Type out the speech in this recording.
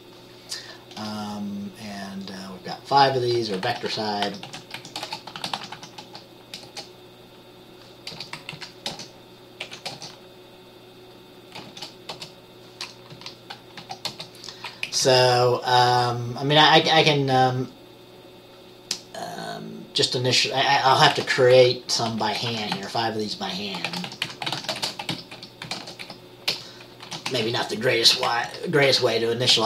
And we've got 5 of these, or vector side. So, I mean, I can just initially, I'll have to create some by hand here, 5 of these by hand. Maybe not the greatest way to initialize